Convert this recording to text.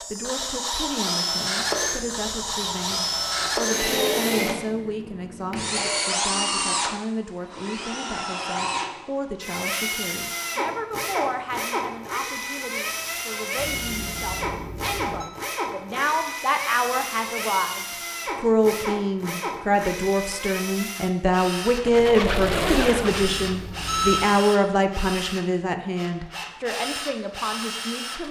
The dwarf took pity on the king, put his efforts to vain, for the poor woman was so weak and exhausted that she died without telling the dwarf anything about herself or the child she carried. Never before had he had an opportunity for revenging himself on anyone, but now that hour has arrived. Cruel king, cried the dwarf sternly, and thou wicked and perfidious magician, the hour of thy punishment is at hand. After entering upon his new